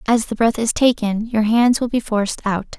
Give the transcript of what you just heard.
As the breath is taken, your hands will be forced out.